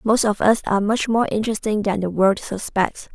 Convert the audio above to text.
Most of us are much more interesting than the world suspects.